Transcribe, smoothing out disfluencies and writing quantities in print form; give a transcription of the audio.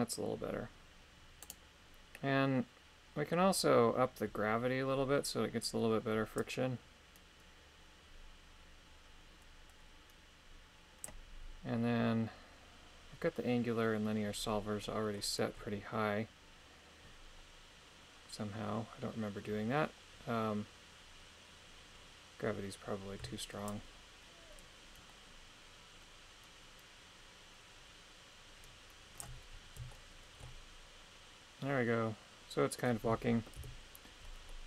That's a little better. And we can also up the gravity a little bit so it gets a little bit better friction. And then I've got the angular and linear solvers already set pretty high. Somehow, I don't remember doing that. Gravity's probably too strong. There we go. So it's kind of walking.